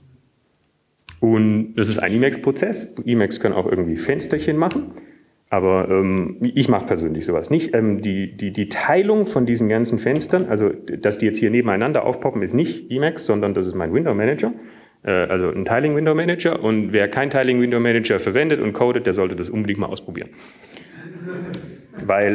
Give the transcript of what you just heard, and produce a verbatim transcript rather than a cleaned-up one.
Und das ist ein Emacs-Prozess. Emacs können auch irgendwie Fensterchen machen. Aber ähm, ich mache persönlich sowas nicht. Ähm, die, die, die Teilung von diesen ganzen Fenstern, also dass die jetzt hier nebeneinander aufpoppen, ist nicht Emacs, sondern das ist mein Window Manager. Äh, also ein Tiling Window Manager. Und wer kein Tiling Window Manager verwendet und codet, der sollte das unbedingt mal ausprobieren. Weil